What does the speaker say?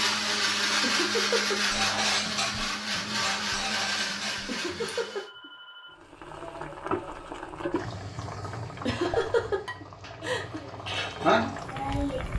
Hah?